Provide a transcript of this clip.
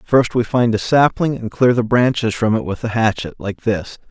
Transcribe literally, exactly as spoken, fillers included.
First, we find a sapling and clear the branches from it with a hatchet, like this.